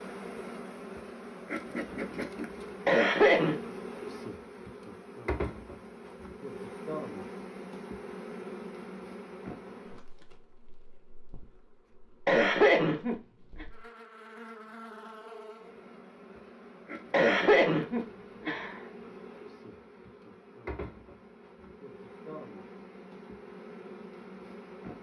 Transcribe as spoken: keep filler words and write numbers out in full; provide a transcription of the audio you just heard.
(no speech)